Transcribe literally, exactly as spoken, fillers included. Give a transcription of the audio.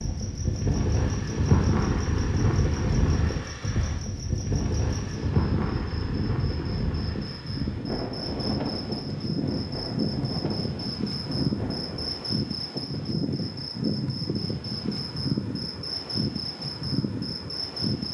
(no speech)